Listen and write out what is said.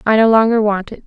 I no longer want it.